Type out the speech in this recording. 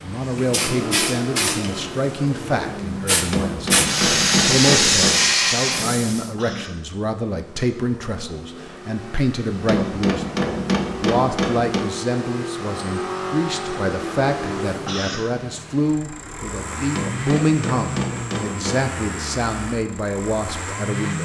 Monorail cable standard became a striking fact in urban landscape. For the most part, South Island erections were rather like tapering trestles and painted a bright blue. Wasp-like resemblance was increased by the fact that the apparatus flew with a deep booming hum, exactly the sound made by a wasp at a window.